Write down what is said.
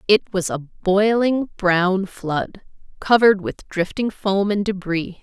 It was a boiling brown flood, covered with drifting foam and debris.